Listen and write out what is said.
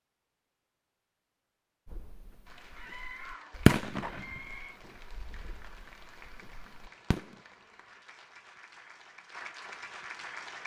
(no speech)